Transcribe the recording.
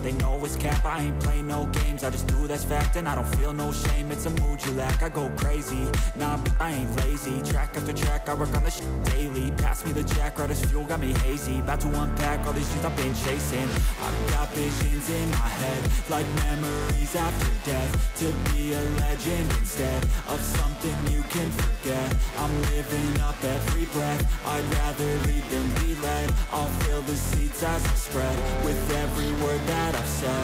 They know it's cap, I ain't play no games. I just do that's fact and I don't feel no shame. It's a mood you lack, I go crazy. Nah, but I ain't lazy. Track after track, I work on this shit daily. Pass me the jack, right as fuel, got me hazy. About to unpack all these shit I've been chasing. I've got visions in my head, like memories after death. To be a legend instead of something you can forget. I'm living up every breath, I'd rather lead than be led. I'll fill the seats as I spread with every word that I've said.